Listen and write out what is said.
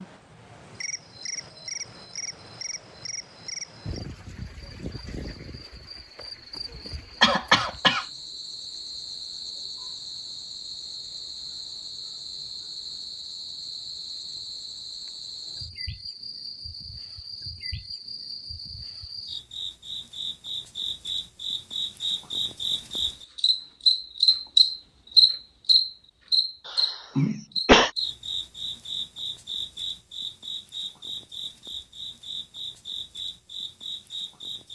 (no speech)